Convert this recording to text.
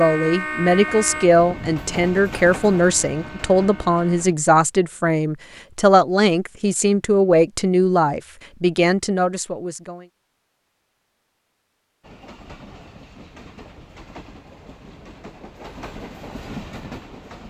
Slowly, medical skill and tender, careful nursing told upon his exhausted frame, till at length he seemed to awake to new life, began to notice what was going on.